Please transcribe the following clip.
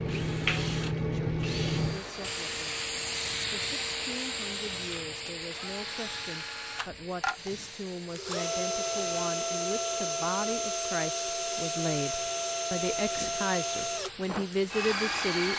Exactly. For 1600 years, there was no question but what this tomb was the identical one in which the body of Christ was laid by the ex Kaiser when he visited the city